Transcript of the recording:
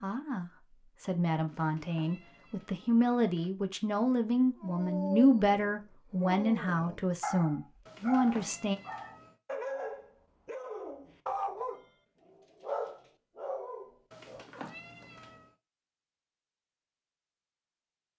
"Ah," said Madame Fontaine, with the humility which no living woman knew better when and how to assume, "you understand."